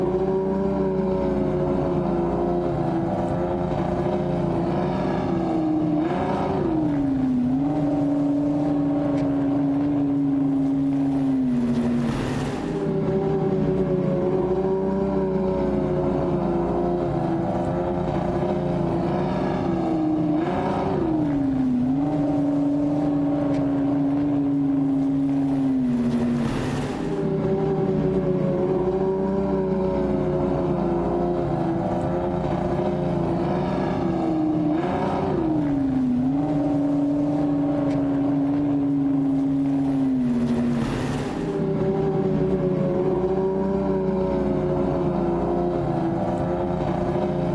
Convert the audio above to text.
(no speech)